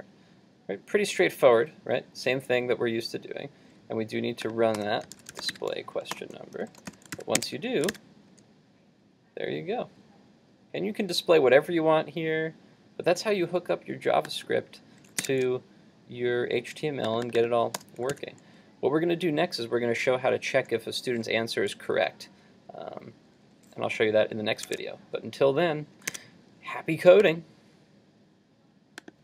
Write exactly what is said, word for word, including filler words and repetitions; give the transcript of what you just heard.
Right? Pretty straightforward, right? Same thing that we're used to doing. And we do need to run that display question number. But once you do, there you go. And you can display whatever you want here, but that's how you hook up your JavaScript to your H T M L and get it all working. What we're going to do next is we're going to show how to check if a student's answer is correct. Um, and I'll show you that in the next video. But until then, happy coding!